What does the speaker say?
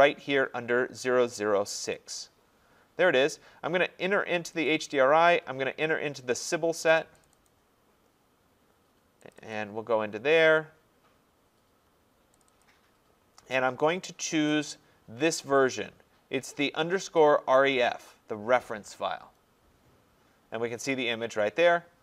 right here under 006. There it is. I'm going to enter into the HDRI. I'm going to enter into the Sybil set. And we'll go into there. And I'm going to choose this version. It's the _REF, the reference file. And we can see the image right there.